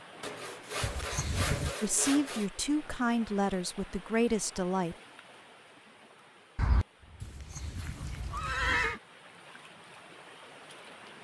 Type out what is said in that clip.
Received your 2 kind letters with the greatest delight.